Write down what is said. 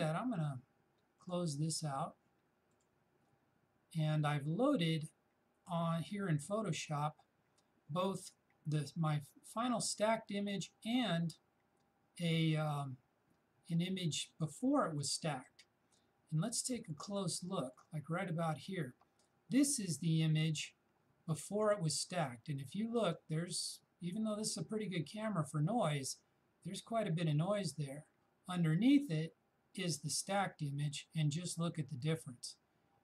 that, I'm going to close this out. And I've loaded on here in Photoshop both my final stacked image and an image before it was stacked. And let's take a close look, like right about here. This is the image before it was stacked. And if you look, there's, even though this is a pretty good camera for noise, there's quite a bit of noise there. Underneath it is the stacked image, and just look at the difference.